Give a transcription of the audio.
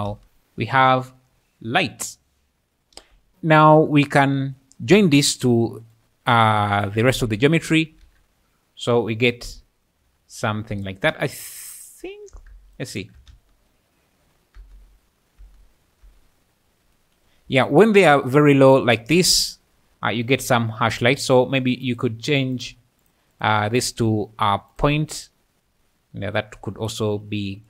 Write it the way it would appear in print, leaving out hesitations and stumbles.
we have lights. Now we can join this to the rest of the geometry. So we get something like that, I think. Let's see. Yeah, when they are very low like this, you get some harsh light. So maybe you could change this to a point. Yeah, that could also be